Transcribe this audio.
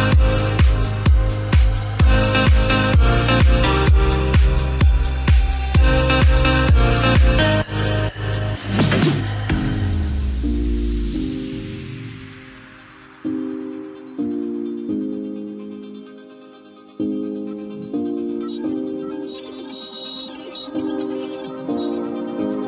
(no speech)